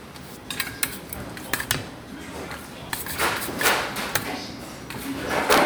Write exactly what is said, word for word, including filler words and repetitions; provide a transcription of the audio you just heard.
(no speech)